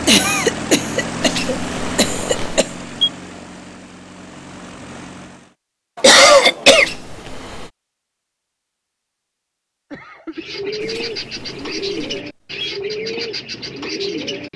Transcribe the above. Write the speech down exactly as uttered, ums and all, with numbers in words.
(no speech)